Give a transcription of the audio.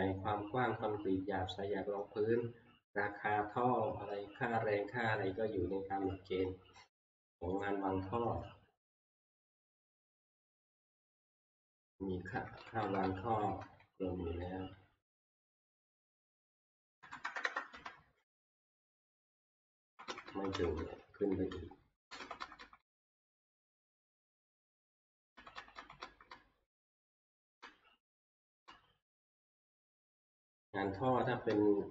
ความกว้างคอนกรีตหยาบสายหยาบรองพื้นราคาท่ออะไรค่าแรงค่าอะไรก็อยู่ในตามหลักเกณฑ์ของงานวางท่อมีค่าวางท่อรวมอยู่แล้วไม่ถึงขึ้นไปอีกงานท่อถ้าเป็น